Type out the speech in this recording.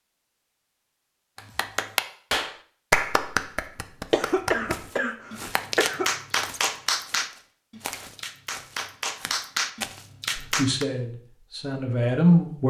He said, "Son of Adam,